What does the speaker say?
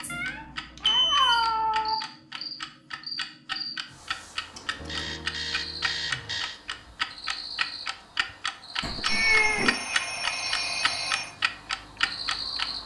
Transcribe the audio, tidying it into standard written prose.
(no speech)